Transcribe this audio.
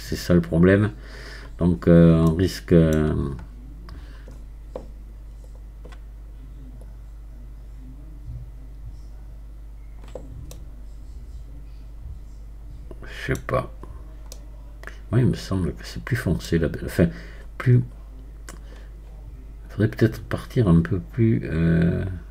C'est ça le problème. Donc on risque... Je sais pas. Oui, il me semble que c'est plus foncé là. Enfin, plus... Il faudrait peut-être partir un peu plus...